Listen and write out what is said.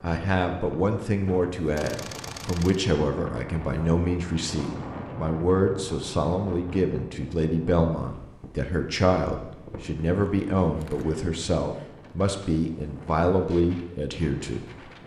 I have but one thing more to add, from which, however, I can by no means recede. My word so solemnly given to Lady Belmont, that her child should never be owned but with herself, must be inviolably adhered to.